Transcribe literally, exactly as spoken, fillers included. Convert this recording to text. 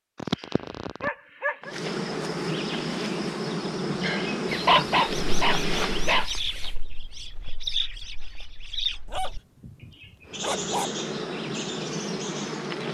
(no speech)